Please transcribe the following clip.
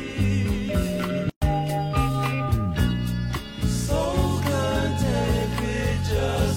(no speech)